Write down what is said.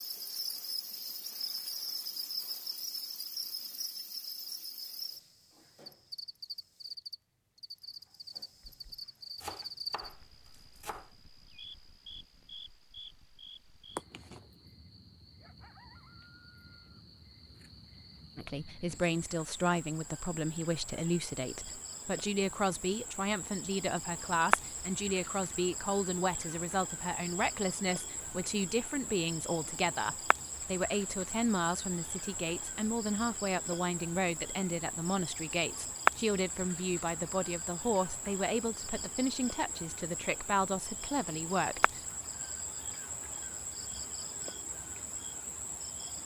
His brain still striving with the problem he wished to elucidate. But Julia Crosby, triumphant leader of her class, and Julia Crosby, cold and wet as a result of her own recklessness, were two different beings altogether. They were 8 or 10 miles from the city gates and more than halfway up the winding road that ended at the monastery gates. Shielded from view by the body of the horse, they were able to put the finishing touches to the trick Baldos had cleverly worked.